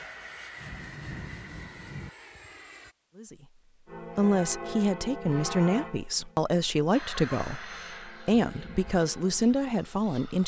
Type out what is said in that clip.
Lizzie, unless he had taken Mr. Nappy's, as she liked to go, and because Lucinda had fallen into